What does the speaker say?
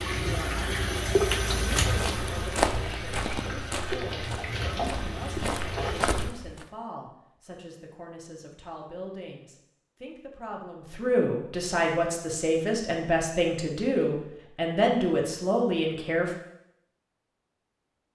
Such as the cornices of tall buildings. Think the problem through, decide what's the safest and best thing to do, and then do it slowly and carefully.